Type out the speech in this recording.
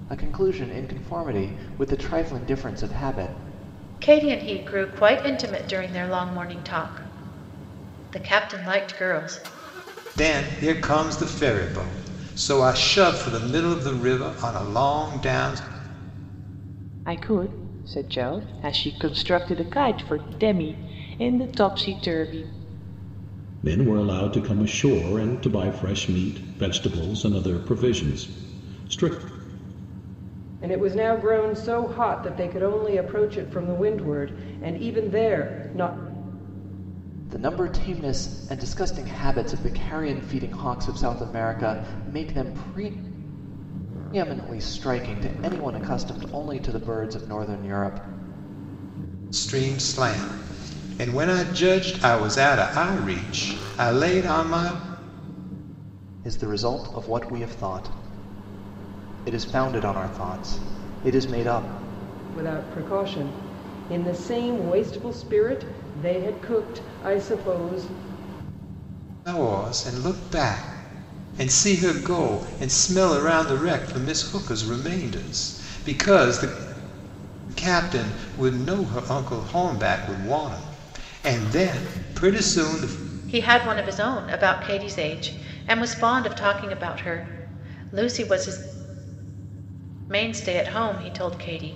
a conclusion in conformity with the trifling difference of habit. Katie and he grew quite intimate during their long morning talk. The captain liked girls. Then here comes the ferry boat. So I shoved for the middle of the river on a long down... I could, said Jo, as she constructed a kite for Demi in the topsy-turvy. Men were allowed to come ashore and to buy fresh meat, vegetables, and other provisions. Strict. And it was now grown so hot that they could only approach it from the windward, and even there, not... The number, tameness, and disgusting habits of the carrion-feeding hawks of South America make them preeminently striking to anyone accustomed only to the birds of Northern Europe. Stream slam. And when I judged I was out of eye reach, I laid on my... is the result of what we have thought. It is founded on our thoughts. It is made up. Without precaution. In the same wasteful spirit they had cooked, I suppose. And look back, and see her go and smell around the wreck for Miss Hooker's remainders, because the captain would know her Uncle Hornback would want him. And then, pretty soon... He had one of his own, about Katie's age, and was fond of talking about her. Lucy was his mainstay at home, he told Katie.